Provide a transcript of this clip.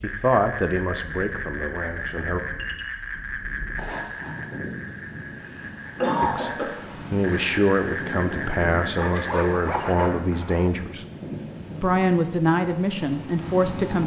He thought that he must break from the ranch and her and he was sure it would come to pass unless they were informed of these dangers. Brian was denied admission and forced to come